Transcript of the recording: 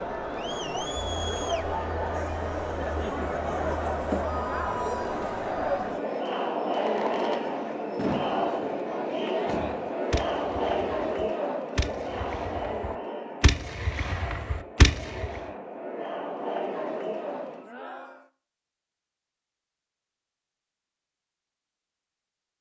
(no speech)